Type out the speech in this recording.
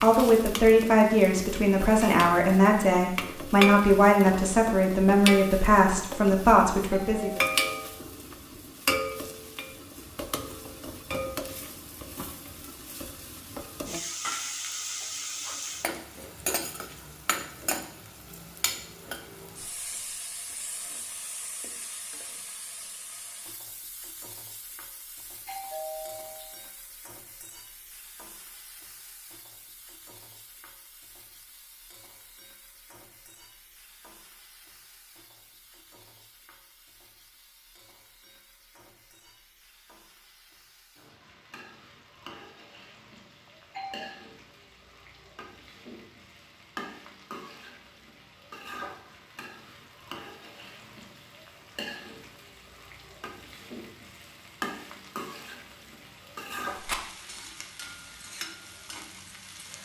All the width of 35 years between the present hour and that day might not be wide enough to separate the memory of the past from the thoughts which were busy.